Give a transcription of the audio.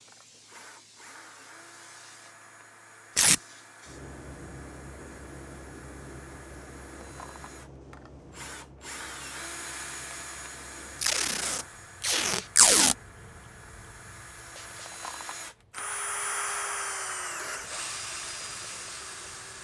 (no speech)